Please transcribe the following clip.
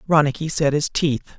Ronicky set his teeth.